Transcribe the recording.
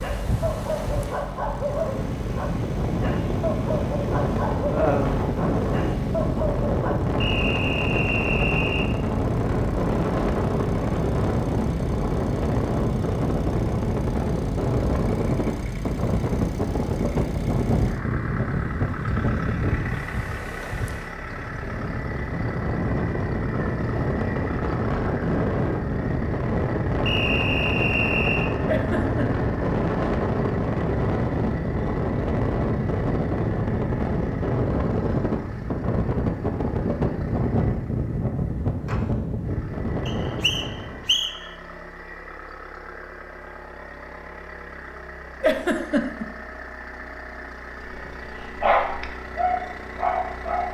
(no speech)